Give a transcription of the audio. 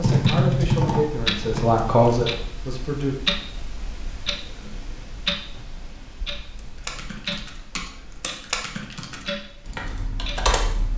Artificial ignorance, as Locke calls it, was produced.